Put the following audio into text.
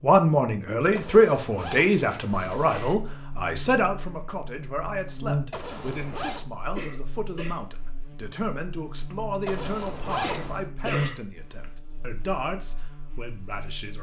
One morning early, 3 or 4 days after my arrival, I set out from a cottage where I had slept, within 6 miles of the foot of the mountain, determined to explore the internal parts if I perished in the attempt. Darts, when radishes